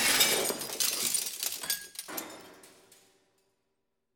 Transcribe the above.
(no speech)